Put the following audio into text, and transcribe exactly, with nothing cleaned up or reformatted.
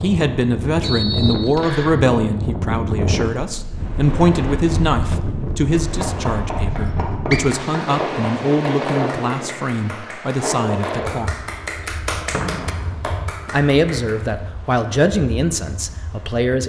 He had been a veteran in the War of the Rebellion, he proudly assured us, and pointed with his knife to his discharge paper, which was hung up in an old-looking glass frame by the side of the car. I may observe that while judging the incense, a player is